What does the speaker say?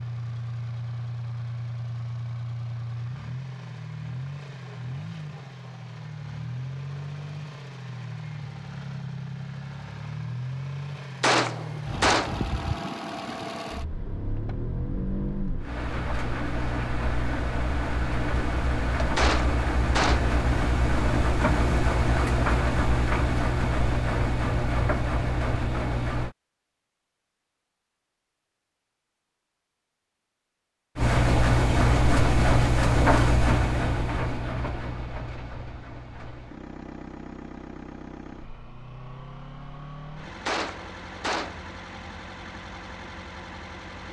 (no speech)